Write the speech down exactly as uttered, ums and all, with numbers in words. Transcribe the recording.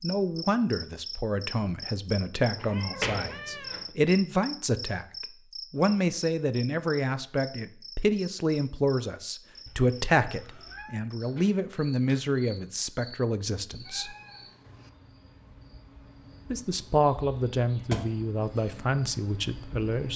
No wonder this poor atonement has been attacked on all sides. It invites attack. One may say that in every aspect it piteously implores us to attack it and relieve it from the misery of its spectral existence. Is the sparkle of the gem to thee without thy fancy which it allures?